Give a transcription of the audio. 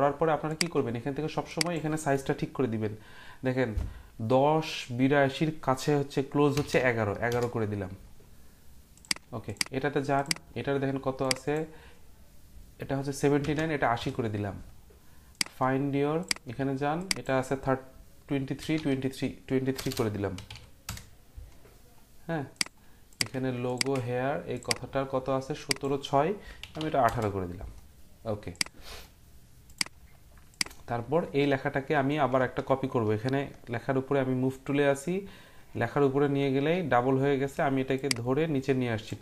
করার পরে আপনারা কি করবেন, এখান থেকে সবসময় এখানে সাইজটা ঠিক করে দিবেন। দেখেন 1082 কাছে হচ্ছে ক্লোজ হচ্ছে 11 করে দিলাম। ওকে, এটাতে যান, এটাতে দেখেন কত আছে, এটা হচ্ছে 79, এটা 80 করে দিলাম। ফাইন্ড ইওর, এখানে যান, এটা আছে 23 করে দিলাম। হ্যাঁ, এখানে লোগো হেয়ার এই কথাটার কত আছে 17.6, আমি এটা 18 করে দিলাম। ওকে, তারপর এই লেখাটাকে আমি আবার একটা কপি করব। এখানে লেখার উপরে আমি মুভ টুলে আসি, লেখার উপরে নিয়ে গেলেই ডাবল হয়ে গেছে, আমি এটাকে ধরে নিচে নিয়ে আসছি